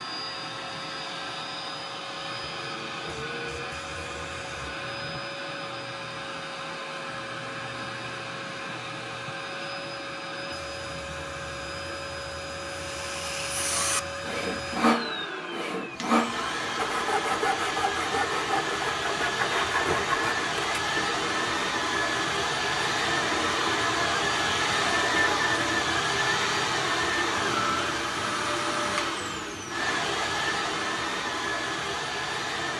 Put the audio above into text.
(no speech)